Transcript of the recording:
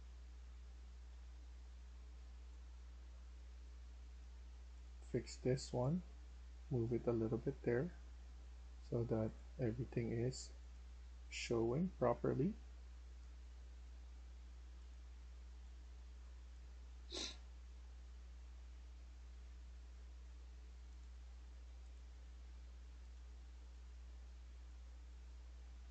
fix this one, move it a little bit there so that everything is showing properly.